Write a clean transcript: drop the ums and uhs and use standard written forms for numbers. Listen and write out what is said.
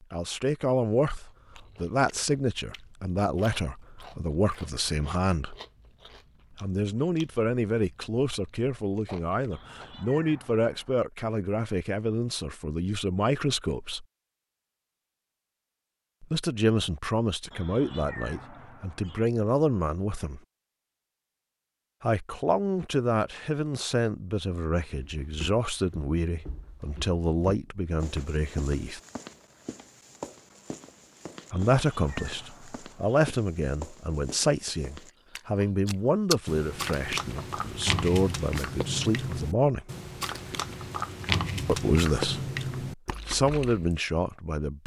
I'll stake all I'm worth that that signature and that letter are the work of the same hand. And there's no need for any very close or careful looking either. No need for expert calligraphic evidence or for the use of microscopes. Mr. Jameson promised to come out that night and to bring another man with him. I clung to that heaven-sent bit of wreckage, exhausted and weary, until the light began to break in the east. And that accomplished, I left him again and went sightseeing, having been wonderfully refreshed and restored by my good sleep of the morning. What was this? Someone had been shocked by the